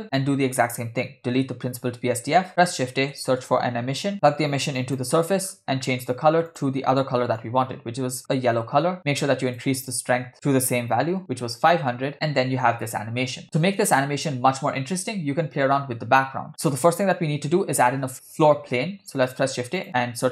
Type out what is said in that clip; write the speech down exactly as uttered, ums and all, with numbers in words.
and do the exact same thing. Delete the principal to B S D F, press Shift A, search for an emission, plug the emission into the surface and change the color to the other color that we wanted, which was a yellow color. Make sure that you increase the strength to the same value, which was five hundred, and then you have this animation. To make this animation much more interesting, you can play around with the background. So the first thing that we need to do is add in a floor plane. So let's press Shift A and search